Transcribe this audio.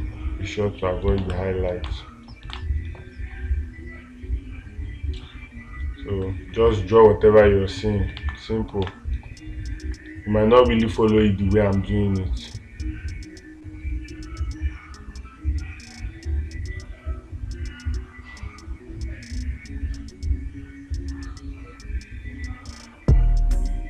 Be sure to avoid the highlights. So just draw whatever you're seeing. Simple. You might not really follow it the way I'm doing it.